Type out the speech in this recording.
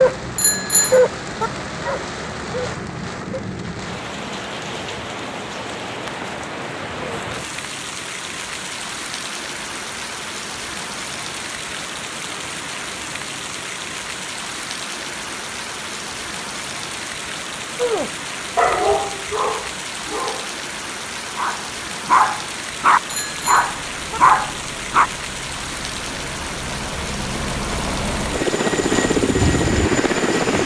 (no speech)